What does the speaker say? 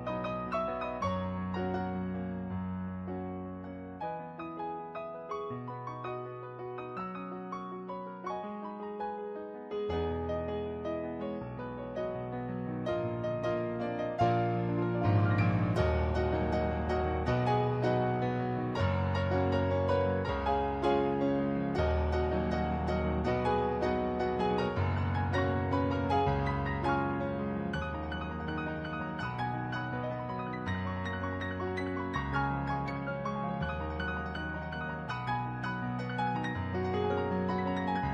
(no speech)